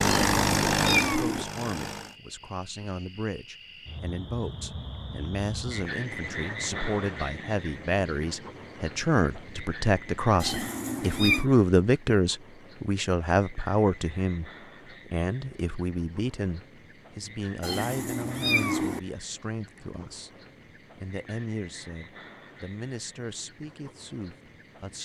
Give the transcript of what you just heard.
Pope's army was crossing on the bridge and in boats, and masses of infantry supported by heavy batteries had turned to protect the crossing. If we prove the victors, we shall have power to him, and if we be beaten, his being alive in our hands will be a strength to us. And the emir said, The minister speaketh sooth.